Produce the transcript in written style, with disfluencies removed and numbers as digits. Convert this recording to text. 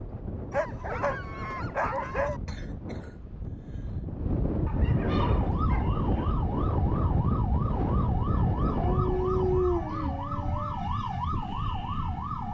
(no speech)